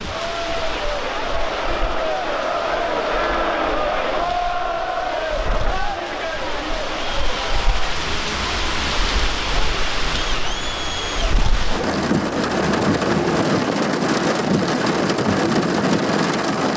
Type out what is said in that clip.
(no speech)